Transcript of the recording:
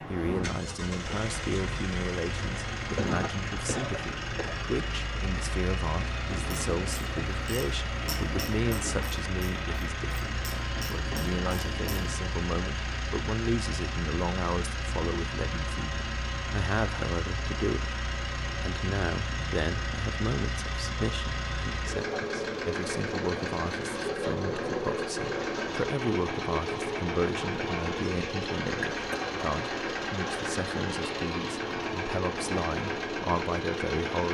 He realized in the entire sphere of human relations with imaginative sympathy, which, in the sphere of art, is the sole secret of creation. But with me and such as me, it is different. One can realize a thing in a simple moment, but one loses it in the long hours that follow with leaden feet. I have, however, to do it. And now, then, I have moments of submission and acceptance. Every single work of art is the fulfillment of a prophecy. For every work of art is the conversion of an idea into an image. God, in which the settlings of these and Pelops' line are by their very horror